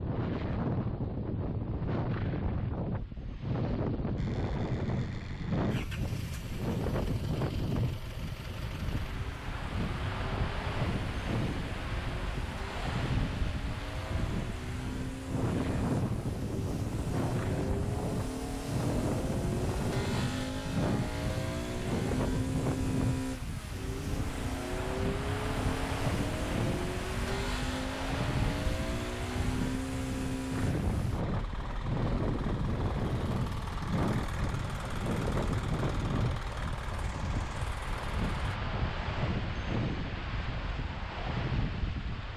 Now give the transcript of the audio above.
(no speech)